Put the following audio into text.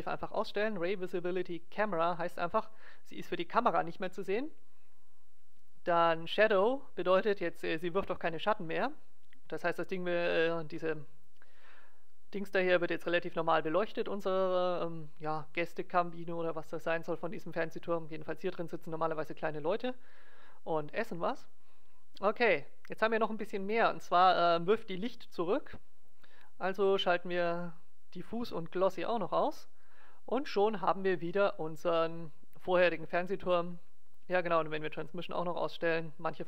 einfach ausstellen. Ray Visibility Camera heißt einfach, sie ist für die Kamera nicht mehr zu sehen. Dann Shadow bedeutet jetzt, sie wirft auch keine Schatten mehr. Das heißt, das Ding diese Dings da hier wird jetzt relativ normal beleuchtet, unsere Gästekabine oder was das sein soll von diesem Fernsehturm. Jedenfalls hier drin sitzen normalerweise kleine Leute und essen was. Okay, jetzt haben wir noch ein bisschen mehr, und zwar wirft die Licht zurück. Also schalten wir Diffus und Glossy auch noch aus. Und schon haben wir wieder unseren vorherigen Fernsehturm. Ja genau, und wenn wir Transmission auch noch ausstellen, manche